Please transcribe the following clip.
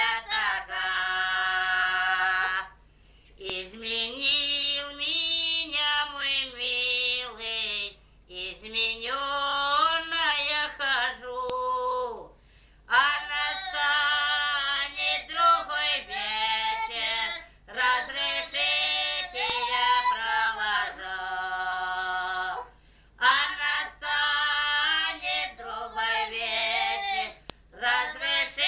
(no speech)